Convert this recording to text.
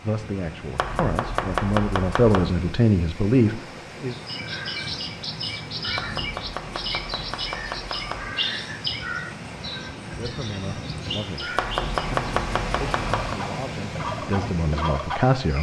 thus the actual occurrence, at the moment when Othello is entertaining his belief, is Desdemona's love for Cassio.